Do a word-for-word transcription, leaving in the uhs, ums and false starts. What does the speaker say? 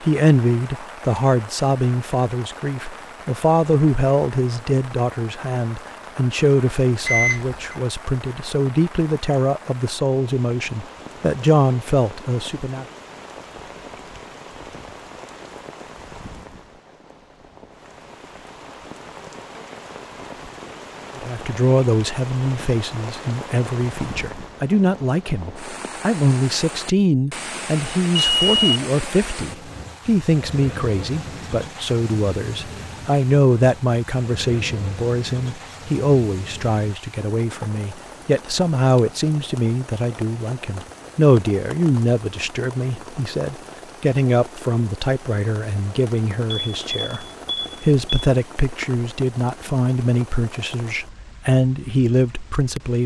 He envied the hard-sobbing father's grief, the father who held his dead daughter's hand and showed a face on which was printed so deeply the terror of the soul's emotion that John felt a supernatural. To draw those heavenly faces in every feature. I do not like him. I'm only sixteen, and he's forty or fifty. He thinks me crazy, but so do others. I know that my conversation bores him. He always tries to get away from me, yet somehow it seems to me that I do like him. No, dear, you never disturb me, he said, getting up from the typewriter and giving her his chair. His pathetic pictures did not find many purchasers, and he lived principally